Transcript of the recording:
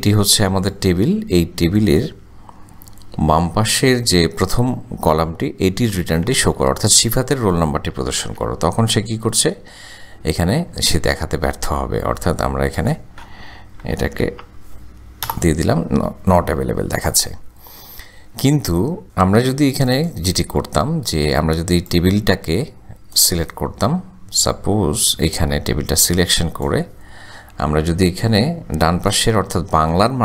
এটি হচ্ছে আমাদের টেবিল। এই টেবিলের বাম পাশের যে প্রথম কলামটি এটির রিটার্নটি শো করো, অর্থাৎ সিফাতের রোল নাম্বারটি প্রদর্শন করো। তখন সে কী করছে, এখানে সে দেখাতে ব্যর্থ হবে, অর্থাৎ আমরা এখানে এটাকে দিয়ে দিলাম নট অ্যাভেলেবেল দেখাচ্ছে। কিন্তু আমরা যদি এখানে যেটি করতাম যে আমরা যদি এই টেবিলটাকে সিলেক্ট করতাম, সাপোজ এখানে টেবিলটা সিলেকশন করে আমরা যদি এখানে ডান পাশের অর্থাৎ বাংলার